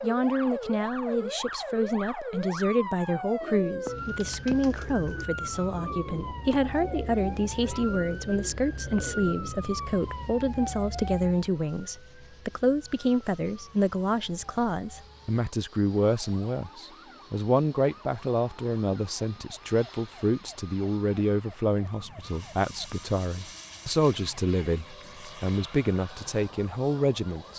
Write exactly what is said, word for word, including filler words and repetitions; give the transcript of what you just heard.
Yonder in the canal lay the ships frozen up and deserted by their whole crews, with the Screaming Crow for the sole occupant. He had hardly uttered these hasty words when the skirts and sleeves of his coat folded themselves together into wings. The clothes became feathers, and the galoshes claws. And matters grew worse and worse, as one great battle after another sent its dreadful fruits to the already overflowing hospital at Scutari. Soldiers to live in, and was big enough to take in whole regiments.